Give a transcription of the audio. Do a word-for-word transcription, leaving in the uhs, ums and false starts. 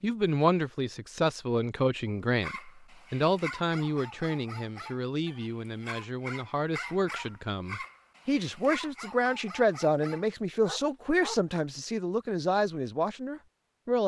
You've been wonderfully successful in coaching Grant, and all the time you were training him to relieve you in a measure when the hardest work should come. He just worships the ground she treads on, and it makes me feel so queer sometimes to see the look in his eyes when he's watching her. Really.